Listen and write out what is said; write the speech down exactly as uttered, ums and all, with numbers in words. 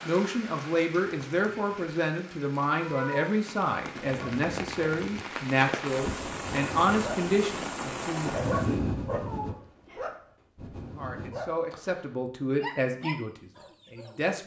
notion of labor is therefore presented to the mind on every side as the necessary, natural, and honest condition of human heart, and so acceptable to it as egotism, a desperate